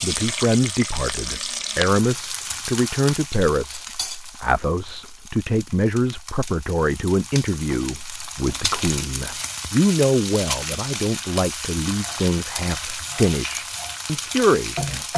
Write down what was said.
The two friends departed, Aramis to return to Paris, Athos to take measures preparatory to an interview with the Queen. "You know well that I don't like to leave things half-finished. I'm furious.